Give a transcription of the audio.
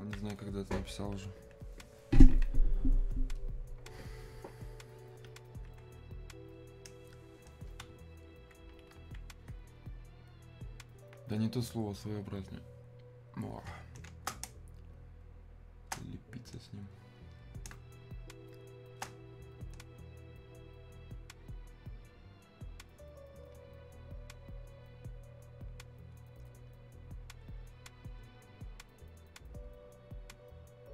Не знаю, когда ты написал уже. Да не то слово, своеобразнее. Лепиться с ним.